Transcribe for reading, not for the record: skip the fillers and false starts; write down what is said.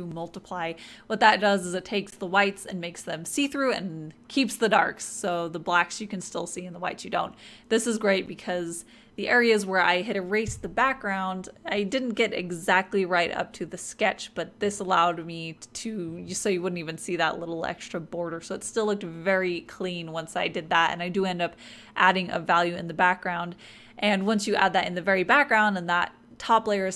multiply. What that does is it takes the whites and makes them see-through and keeps the darks. So the blacks you can still see and the whites you don't. This is great because the areas where I had erased the background, I didn't get exactly right up to the sketch, but this allowed me to, so you wouldn't even see that little extra border. So it still looked very clean once I did that. And I do end up adding a value in the background. And once you add that in the very background and that top layer is